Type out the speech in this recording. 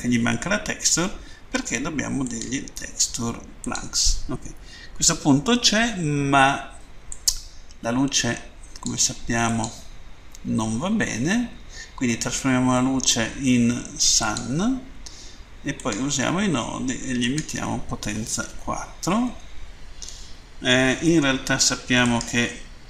Gli manca la texture perché dobbiamo degli texture plugs. Okay. A questo punto c'è, ma la luce, come sappiamo, non va bene, quindi trasformiamo la luce in sun e poi usiamo i nodi e gli mettiamo potenza 4. In realtà sappiamo che